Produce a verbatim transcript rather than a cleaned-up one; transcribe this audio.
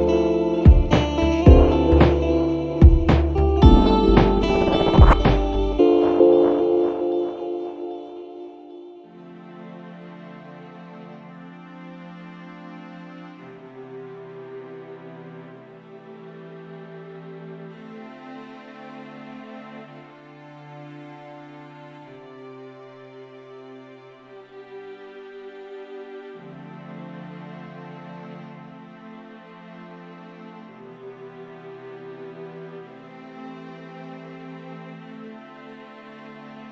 (no speech)